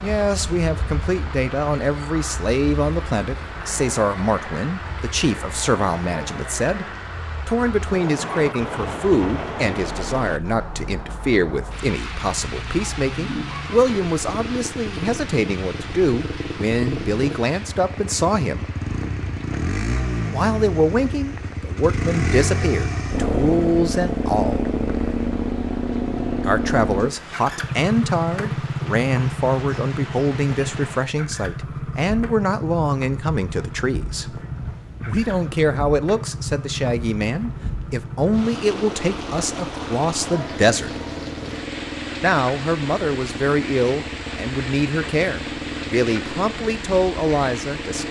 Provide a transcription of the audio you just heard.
Yes, we have complete data on every slave on the planet, Cesar Markwin, the chief of servile management, said. Torn between his craving for food and his desire not to interfere with any possible peacemaking, William was obviously hesitating what to do when Billy glanced up and saw him. While they were winking, the workman disappeared, tools and all. Our travelers, hot and tired, ran forward on beholding this refreshing sight, and were not long in coming to the trees. "We don't care how it looks," said the Shaggy Man, "if only it will take us across the desert." Now her mother was very ill and would need her care. Billy promptly told Eliza to